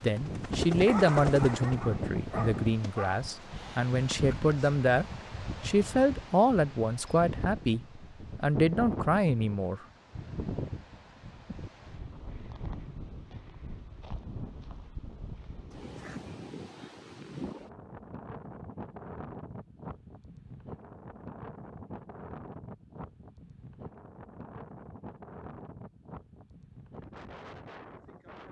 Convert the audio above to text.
Then she laid them under the juniper tree in the green grass, and when she had put them there, she felt all at once quite happy and did not cry any more.